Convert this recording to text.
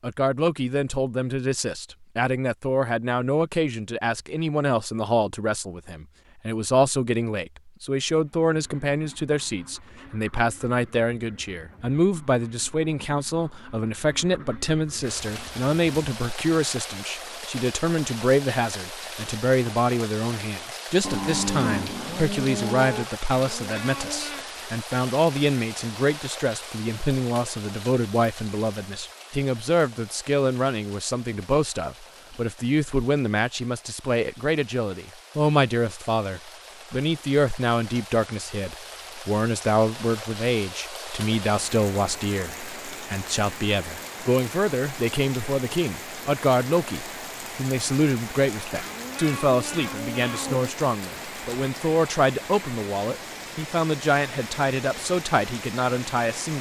Utgard Loki then told them to desist, adding that Thor had now no occasion to ask anyone else in the hall to wrestle with him, and it was also getting late. So he showed Thor and his companions to their seats, and they passed the night there in good cheer. Unmoved by the dissuading counsel of an affectionate but timid sister, and unable to procure assistance, she determined to brave the hazard, and to bury the body with her own hands. Just at this time, Hercules arrived at the palace of Admetus, and found all the inmates in great distress for the impending loss of the devoted wife and beloved mistress. The king observed that skill in running was something to boast of, but if the youth would win the match, he must display great agility. "O my dearest father, beneath the earth now in deep darkness hid, worn as thou wert with age, to me thou still wast dear, and shalt be ever." Going further, they came before the king, Utgard Loki, whom they saluted with great respect. Soon fell asleep and began to snore strongly. But when Thor tried to open the wallet, he found the giant had tied it up so tight he could not untie a single